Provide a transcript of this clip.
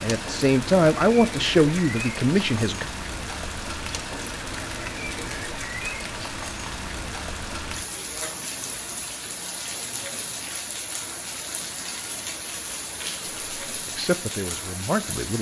And at the same time, I want to show you that the commission has... Except that there was remarkably little